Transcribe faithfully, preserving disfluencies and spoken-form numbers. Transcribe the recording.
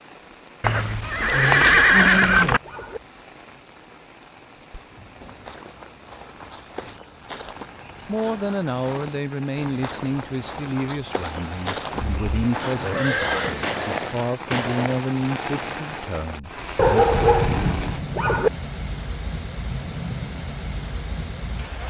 More than an hour they remain listening to his delirious ramblings, and with interest and thoughts, is far from being of an inquisitive turn.